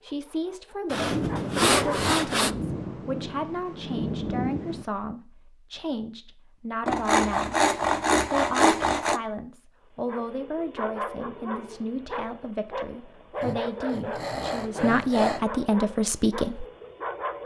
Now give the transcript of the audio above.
She ceased for living, and her countenance, which had not changed during her song, changed not at all now. They all kept silence, although they were rejoicing in this new tale of victory, for they deemed she was not yet at the end of her speaking.